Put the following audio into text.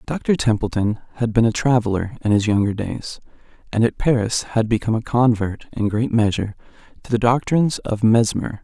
Dr. Templeton had been a traveler in his younger days, and at Paris had become a convert in great measure to the doctrines of Mesmer,